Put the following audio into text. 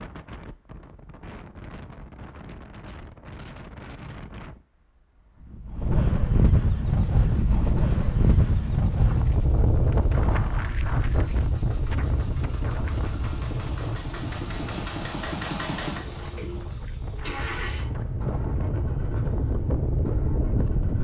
(no speech)